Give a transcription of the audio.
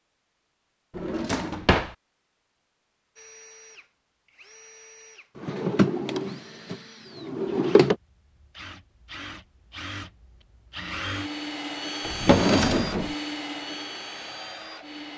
(no speech)